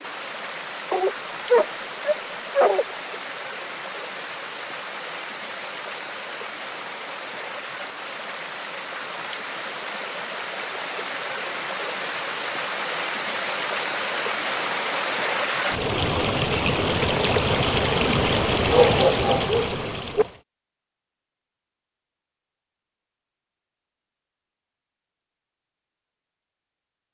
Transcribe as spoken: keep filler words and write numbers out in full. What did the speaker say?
(no speech)